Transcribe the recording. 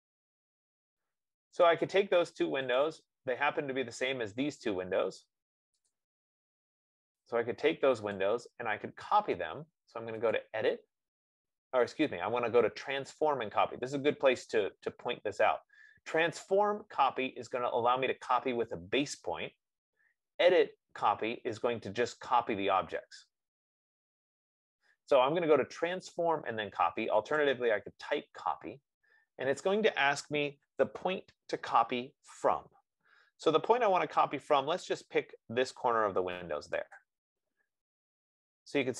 So I could take those two windows. They happen to be the same as these two windows. So I could take those windows and I could copy them. So I'm going to go to edit, or excuse me, I want to go to transform and copy. This is a good place to point this out. Transform copy is going to allow me to copy with a base point. Edit copy is going to just copy the objects. So I'm going to go to transform and then copy. Alternatively, I could type copy, and it's going to ask me the point to copy from. So the point I want to copy from, let's just pick this corner of the windows there. So you can